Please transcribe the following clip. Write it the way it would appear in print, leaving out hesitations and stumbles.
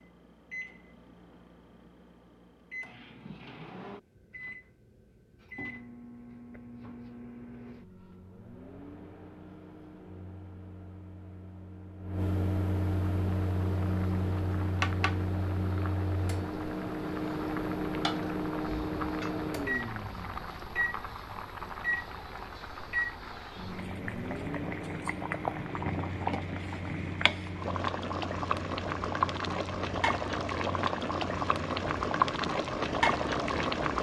(no speech)